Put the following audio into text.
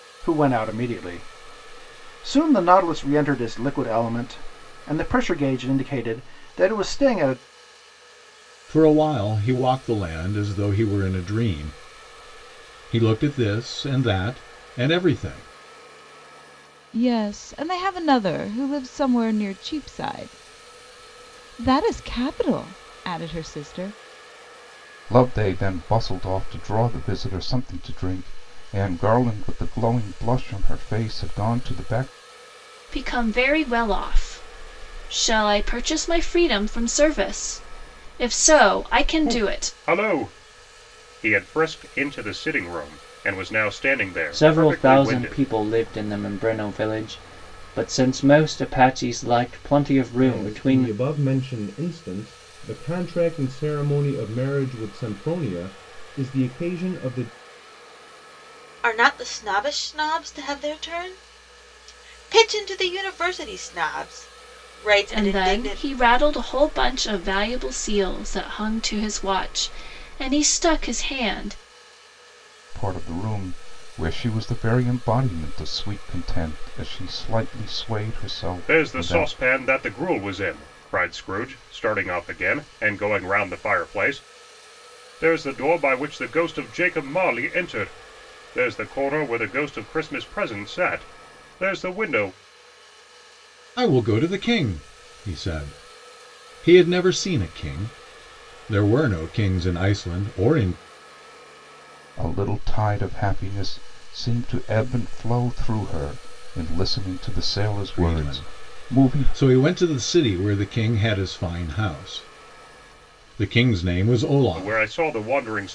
who went out immediately. Soon the Nautilus re-entered its liquid element, and the pressure gauge indicated that it was staying at a... For a while he walked the land as though he were in a dream. He looked at this and that and everything. Yes, and they have another who lives somewhere near Cheapside. That is capital, added her sister. Loveday then bustled off to draw the visitor something to drink. Anne Garland, with the glowing blush on her face, had gone to the back. Become very well off. Shall I purchase my freedom from service? If so, I can do it. Hello! He had frisked into the sitting room, and was now standing there. Several thousand people lived in the Membreno village, but since most Apaches liked plenty of room between... In the above-mentioned instance, the contract and ceremony of marriage with Sempronia is the occasion of the... Are not the snobbish snobs to have their turn? Pitch into the university snobs, writes an indignant... And then he rattled a whole bunch of valuable seals that hung to his watch, and he stuck his hand... part of the room where she was the very embodiment of sweet content as she slightly swayed herself. There's the saucepan that the gruel was in, cried Scrooge, starting up again and going round the fireplace. There's the door by which the ghost of Jacob Marley entered. There's the corner where the ghost of Christmas Present sat. There's the window. I will go to the king, he said. He had never seen a king. There were no kings in Iceland or in... A little tide of happiness seemed to ebb and flow through her in listening to the sailor's words, moving. So he went to the city where the king had his fine house. The king's name was Olaf. Where I saw the wandering